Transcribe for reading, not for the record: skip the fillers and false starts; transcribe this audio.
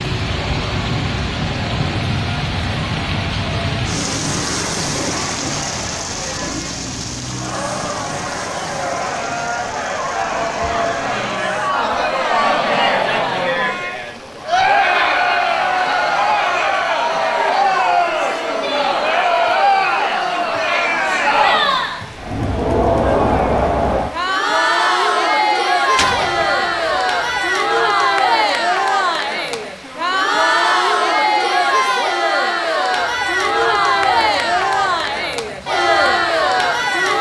(no speech)